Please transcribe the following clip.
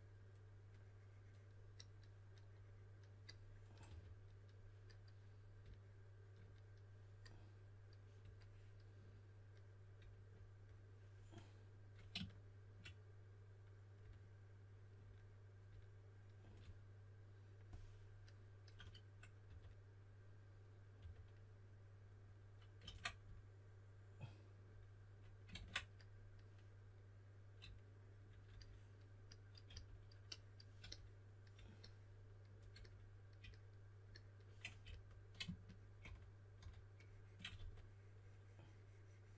(no speech)